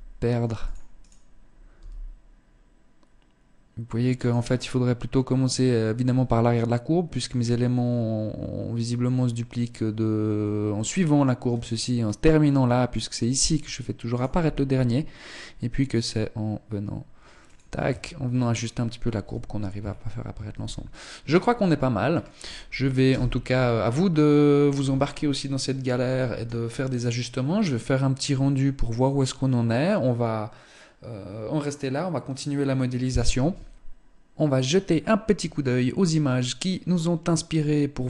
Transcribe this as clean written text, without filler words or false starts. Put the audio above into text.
perdre. Vous voyez qu'en fait il faudrait plutôt commencer évidemment par l'arrière de la courbe, puisque mes éléments visiblement se dupliquent en suivant la courbe, ceci en terminant là, puisque c'est ici que je fais toujours apparaître le dernier, et puis que c'est en venant ajuster un petit peu la courbe qu'on arrive à faire apparaître l'ensemble. Je crois qu'on est pas mal. Je vais en tout cas, à vous de vous embarquer aussi dans cette galère et de faire des ajustements. Je vais faire un petit rendu pour voir où est-ce qu'on en est. On va en rester là, on va continuer la modélisation. On va jeter un petit coup d'œil aux images qui nous ont inspiré pour